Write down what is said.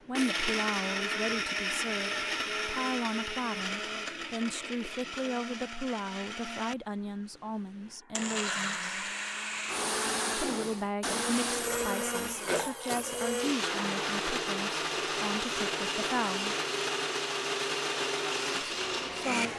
When the pulau is ready to be served, pile on a platter, then strew thickly over the pulau the fried onions, almonds, and raisins. Put a little bag of mixed spices, such as are used in making pickles, on to cook with the fowl. Salt,